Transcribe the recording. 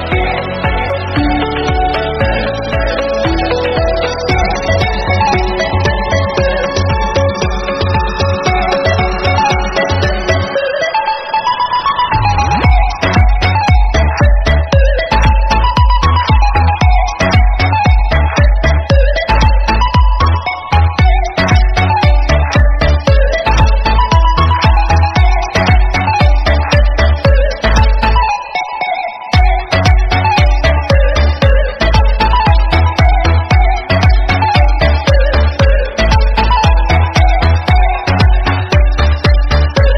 (no speech)